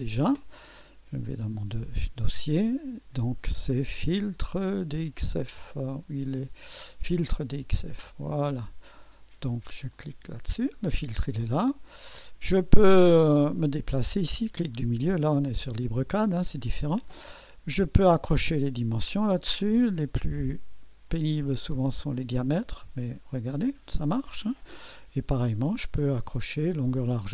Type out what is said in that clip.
déjà. Je vais dans mon dossier, donc c'est filtre DXF, il est filtre DXF, voilà. Donc je clique là-dessus, le filtre il est là. Je peux me déplacer ici, clic du milieu, là on est sur LibreCAD, hein, c'est différent. Je peux accrocher les dimensions là-dessus, les plus pénibles souvent sont les diamètres, mais regardez, ça marche. Hein. Et pareillement, je peux accrocher longueur, largeur.